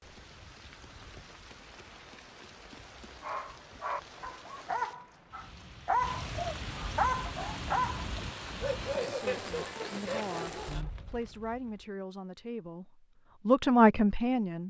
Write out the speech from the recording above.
in the bar, placed writing materials on the table, looked to my companion,